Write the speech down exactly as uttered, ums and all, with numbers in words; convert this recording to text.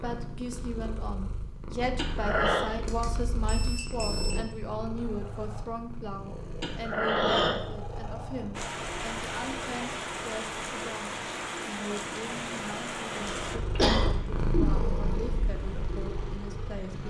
But Gisli went on. Yet by his side was his mighty sword, and we all knew it for strong plough, and we were glad of it and of him, and the unfenced breast of the ground, and we gave him mountain and shook the ground, or lived that we put in his place.